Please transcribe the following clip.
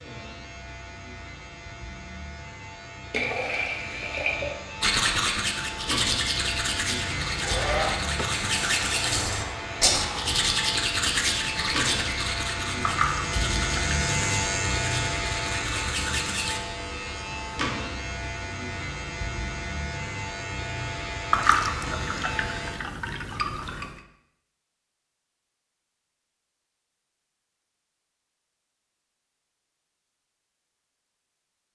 (no speech)